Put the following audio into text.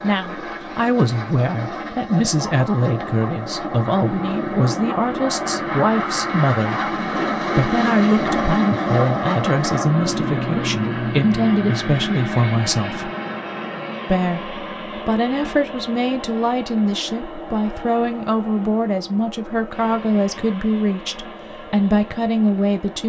Now, I was aware that Mrs. Adelaide Curtis of Albany was the artist's wife's mother, but then I looked upon the whole address as a mystification, intended especially for myself. But an effort was made to lighten the ship by throwing overboard as much of her cargo as could be reached, and by cutting away the 2